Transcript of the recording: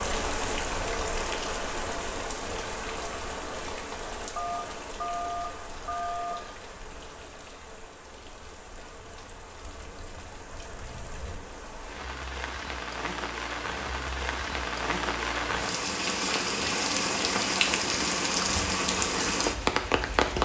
(no speech)